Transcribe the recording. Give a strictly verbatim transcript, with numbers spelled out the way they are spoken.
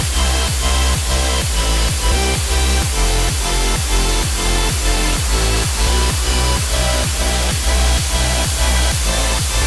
(no speech)